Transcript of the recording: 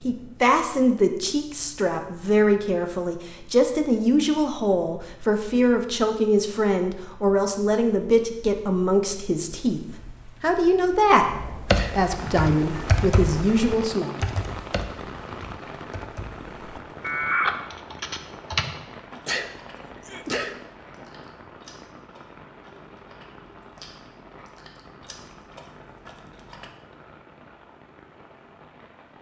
He fastened the cheek strap very carefully, just in the usual hole, for fear of choking his friend or else letting the bit get amongst his teeth. "How do you know that?" asked Diamond, with his usual smile.